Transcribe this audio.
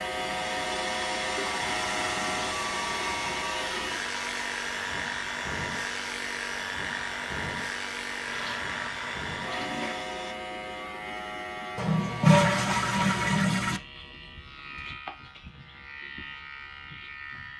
(no speech)